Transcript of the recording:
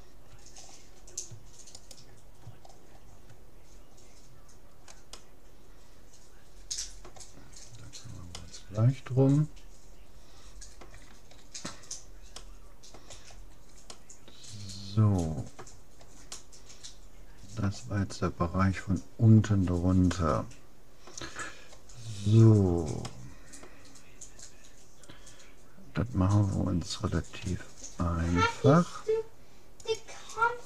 Gleich drum. So, das war jetzt der Bereich von unten drunter. So, das machen wir uns relativ einfach.